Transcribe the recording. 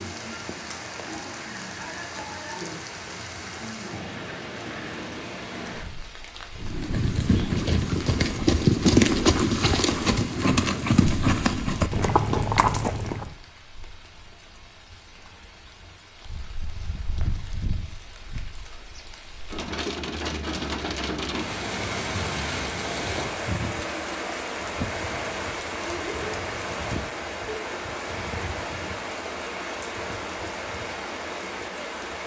(no speech)